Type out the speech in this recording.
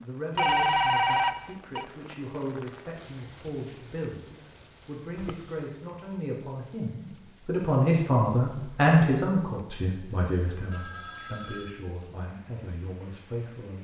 The revelation of that secret which you hold respecting the forged bill would bring disgrace not only upon him, but upon his father and his uncle. My dearest Emma, and be assured I am ever your most faithful and